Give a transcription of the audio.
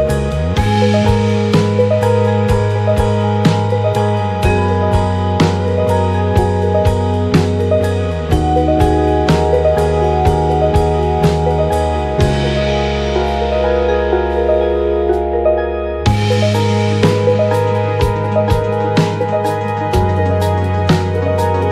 (no speech)